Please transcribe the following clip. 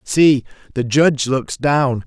See, the judge looks down.